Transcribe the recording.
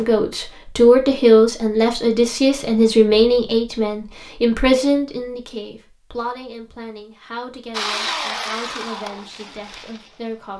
goats toward the hills and left Odysseus and his remaining 8 men imprisoned in the cave, plotting and planning how to get away and how to avenge the death of their comrades.